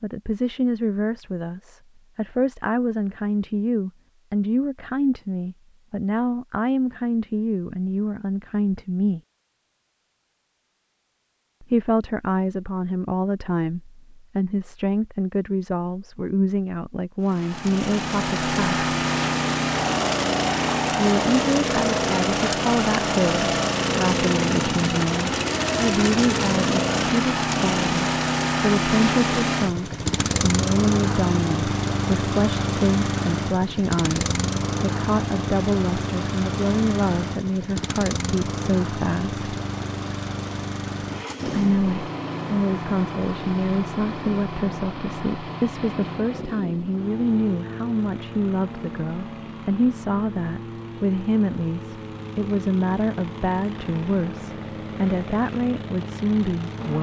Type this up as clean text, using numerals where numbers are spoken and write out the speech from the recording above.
But the position is reversed with us. At first I was unkind to you, and you were kind to me, but now I am kind to you, and you are unkind to me." He felt her eyes upon him all the time, and his strength and good resolves were oozing out like wine from an ill-practiced cask. "You are easily satisfied if you call that good," laughingly returned Mary. "Her beauty has its sweetest quality, for the princess was sunk, and the woman was dominant, with flushed face and flashing eyes, that caught a double luster from the glowing love that made her heart beat so fast." "I know it." And with his consolation, Mary softly wept herself to sleep. This was the first time he really knew how much he loved the girl, and he saw that, with him at least, it was a matter of bad to worse, and at that rate would soon be worse.